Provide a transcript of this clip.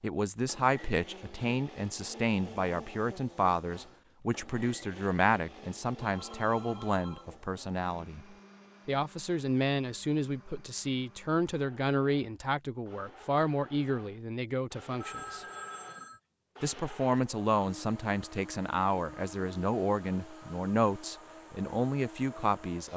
It was this high pitch, attained and sustained by our Puritan fathers, which produced a dramatic and sometimes terrible blend of personality. The officers and men, as soon as we put to sea, turn to their gunnery and tactical work far more eagerly than they go to functions. This performance alone sometimes takes an hour, as there is no organ nor notes, and only a few copies